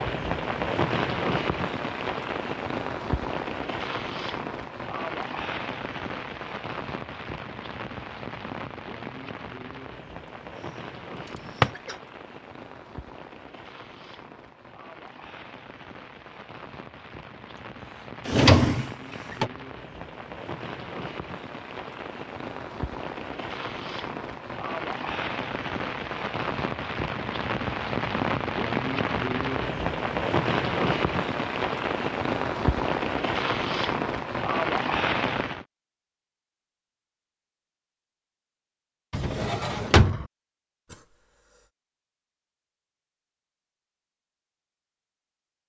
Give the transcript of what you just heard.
(no speech)